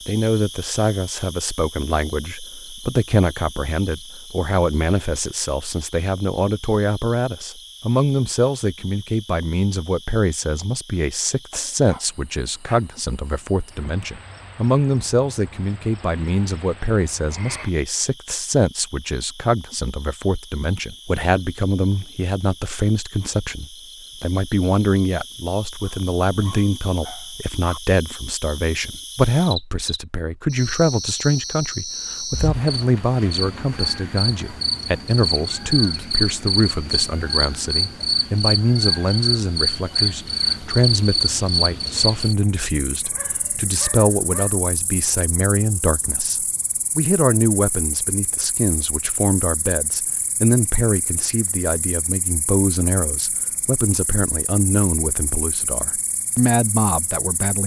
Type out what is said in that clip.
They know that the Sagas have a spoken language, but they cannot comprehend it, or how it manifests itself since they have no auditory apparatus. Among themselves they communicate by means of what Perry says must be a sixth sense which is cognizant of a fourth dimension. Among themselves they communicate by means of what Perry says must be a sixth sense which is cognizant of a fourth dimension. What had become of them, he had not the faintest conception. They might be wandering yet, lost within the labyrinthine tunnel, if not dead from starvation. But how, persisted Perry, could you travel to strange country without heavenly bodies or a compass to guide you? At intervals, tubes pierce the roof of this underground city, and by means of lenses and reflectors, transmit the sunlight, softened and diffused, to dispel what would otherwise be Cimmerian darkness. We hid our new weapons beneath the skins which formed our beds, and then Perry conceived the idea of making bows and arrows, weapons apparently unknown within Pellucidar. Mad mob that were battling